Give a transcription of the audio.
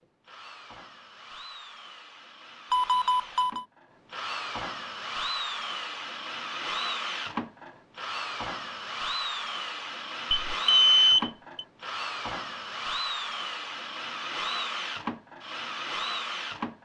(no speech)